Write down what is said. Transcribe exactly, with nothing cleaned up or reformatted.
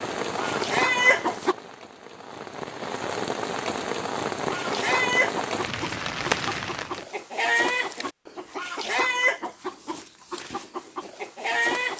(no speech)